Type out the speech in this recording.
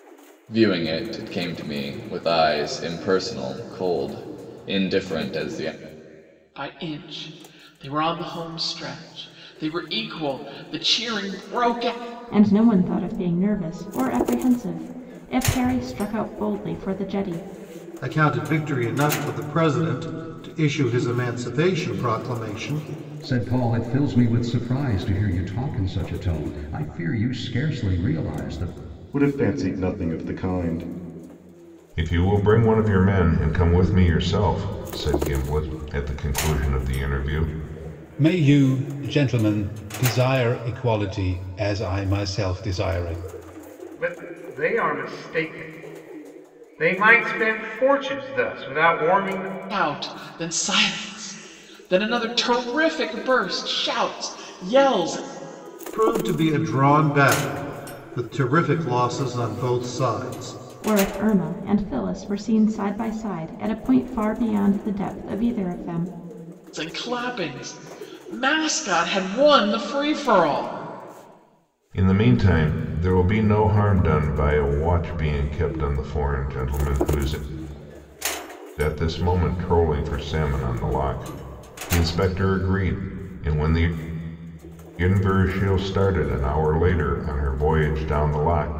Viewing it, it came to me with eyes impersonal, cold, indifferent as the... By inch, they were on the home stretch. They were equal. The cheering broke out. And no one thought of being nervous or apprehensive if Harry struck out boldly for the jetty. I counted victory enough for the President to issue his Emancipation Proclamation. Said Paul, it fills me with surprise to hear you talk in such a tone. I fear you scarcely realize that... Would have fancied nothing of the kind. If you will bring one of your men and come with me yourself, said Gimlet at the conclusion of the interview. May you, gentlemen, desire equality as I myself desire it. But they are mistaken. They might spend fortunes thus without warming them. Out, then silence, then another terrific burst, shouts, yells. Proved to be a drawn battle, with terrific losses on both sides. Or if Irma and Phyllis were seen side by side at a point far beyond the depth of either of them. And clappings. Mascot had won the free-for-all. In the meantime, there will be no harm done by a watch being kept on the foreign gentleman who is at this moment trolling for salmon on the loch. The inspector agreed, and when the Inverashiel started an hour later on her voyage down the loch,